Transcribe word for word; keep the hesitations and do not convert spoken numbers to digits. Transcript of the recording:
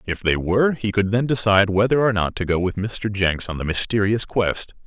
If they were, he could then decide whether or not to go with Mister Jenks on the mysterious quest.